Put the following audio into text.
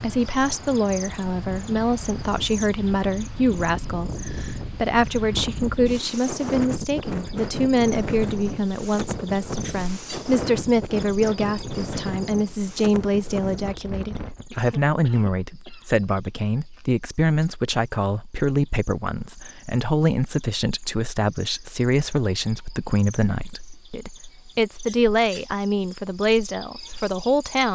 As he passed the lawyer, however, Millicent thought she heard him mutter, "You rascal!" but afterwards she concluded she must have been mistaken, for the two men appeared to become at once the best of friends. Mr. Smith gave a real gasp this time, and Mrs. Jane Blaisdell ejaculated, "I have now enumerated," said Barbicane, "the experiments which I call purely paper ones, and wholly insufficient to establish serious relations with the Queen of the Night." "It's the delay, I mean, for the Blaisdells, for the whole town